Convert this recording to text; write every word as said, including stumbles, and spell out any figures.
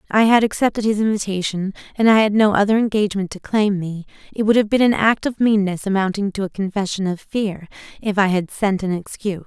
I had accepted his invitation, and I had no other engagement to claim me. It would have been an act of meanness amounting to a confession of fear if I had sent an excuse.